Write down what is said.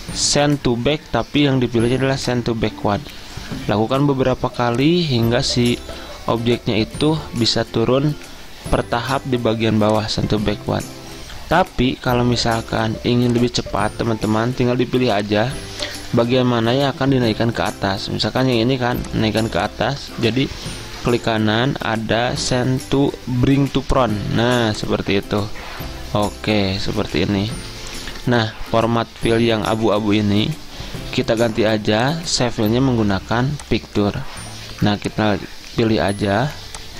send to back, tapi yang dipilih adalah send to backward. Lakukan beberapa kali hingga si objeknya itu bisa turun per tahap di bagian bawah send to backward. Tapi kalau misalkan ingin lebih cepat, teman-teman tinggal dipilih aja bagian mana yang akan dinaikkan ke atas. Misalkan yang ini kan naikkan ke atas, jadi klik kanan ada send to bring to front. Nah seperti itu. Oke, seperti ini. Nah format file yang abu-abu ini kita ganti aja, save filenya menggunakan picture. Nah kita pilih aja